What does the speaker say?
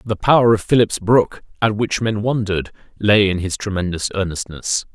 The power of Philip's brook, at which men wondered, lay in his tremendous earnestness.